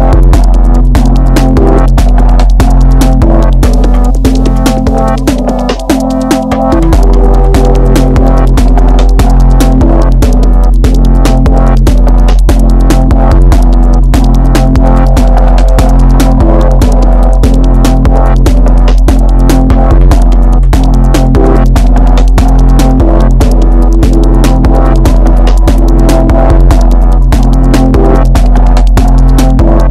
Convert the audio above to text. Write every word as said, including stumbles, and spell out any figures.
(no speech)